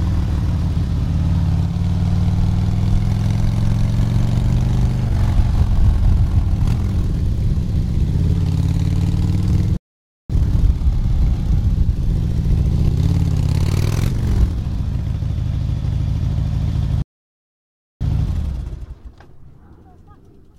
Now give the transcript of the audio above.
(no speech)